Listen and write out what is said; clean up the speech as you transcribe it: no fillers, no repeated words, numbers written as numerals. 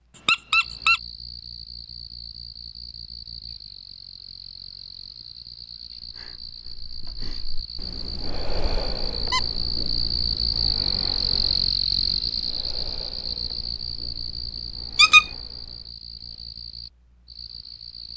(no speech)